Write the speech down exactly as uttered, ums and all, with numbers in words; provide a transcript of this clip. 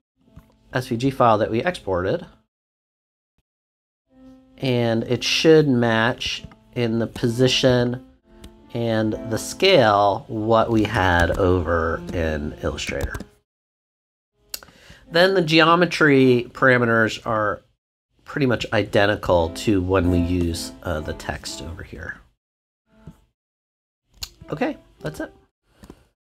S V G file that we exported. And it should match in the position and the scale what we had over in Illustrator. Then the geometry parameters are pretty much identical to when we use uh, the text over here. Okay, that's it.